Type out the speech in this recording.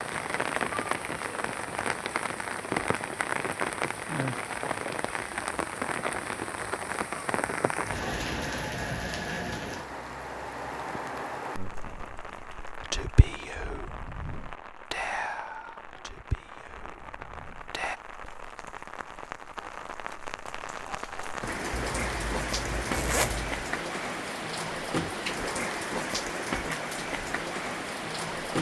Evet. To be you, dare to be you, dare.